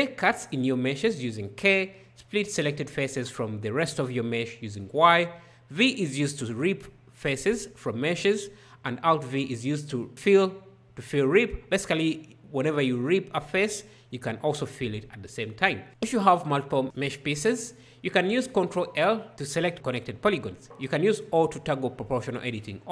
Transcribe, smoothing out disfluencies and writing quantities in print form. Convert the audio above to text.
Make cuts in your meshes using K. Split selected faces from the rest of your mesh using Y. V is used to rip faces from meshes, and Alt V is used to fill rip. Basically, whenever you rip a face, you can also fill it at the same time. If you have multiple mesh pieces, you can use Ctrl L to select connected polygons. You can use O to toggle proportional editing